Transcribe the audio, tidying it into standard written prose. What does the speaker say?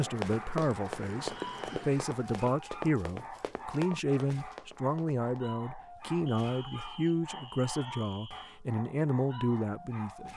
but powerful face, the face of a debauched hero, clean-shaven, strongly eyebrowed, keen-eyed, with huge, aggressive jaw, and an animal dewlap beneath it.